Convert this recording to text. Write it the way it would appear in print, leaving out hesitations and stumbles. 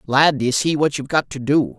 Lad, do you see what you've got to do?